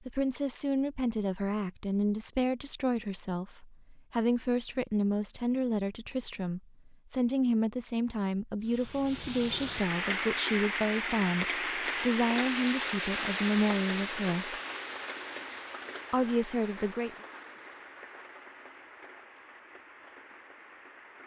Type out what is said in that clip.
The princess soon repented of her act, and in despair destroyed herself, having first written a most tender letter to Tristram, sending him at the same time a beautiful and sagacious dog of which she was very fond, desiring him to keep it as a memorial of her. Augeas heard of the great